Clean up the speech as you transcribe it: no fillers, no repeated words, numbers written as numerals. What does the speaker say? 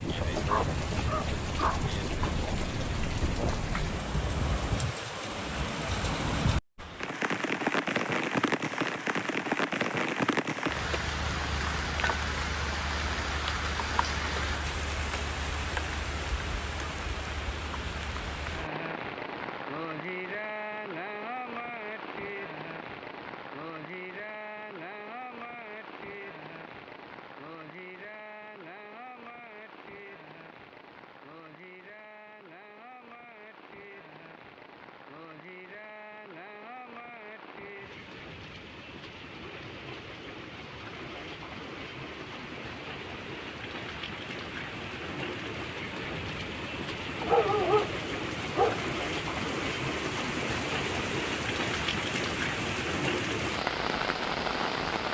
(no speech)